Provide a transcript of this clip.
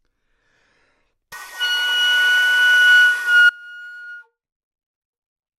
(no speech)